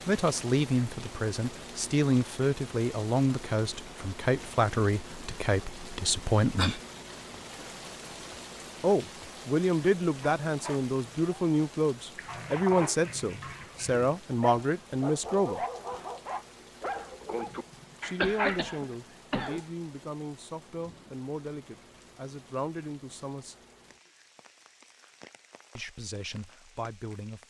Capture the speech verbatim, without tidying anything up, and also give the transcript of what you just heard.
Let us leave him for the present, stealing furtively along the coast from Cape Flattery to Cape Disappointment. Oh, William did look that handsome in those beautiful new clothes. Everyone said so. Sarah and Margaret and Miss Grover. She lay on the shingle, her daydream becoming softer and more delicate as it rounded into summer's possession by building a